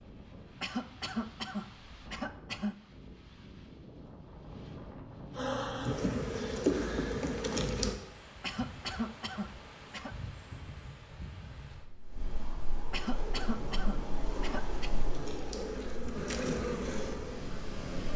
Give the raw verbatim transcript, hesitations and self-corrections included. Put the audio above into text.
(no speech)